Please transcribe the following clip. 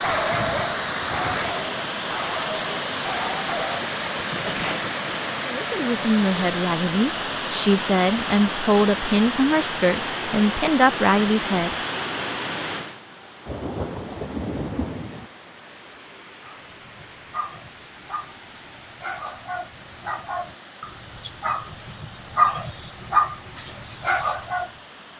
"I wasn't looking in your head, Raggedy," she said, and pulled a pin from her skirt and pinned up Raggedy's head.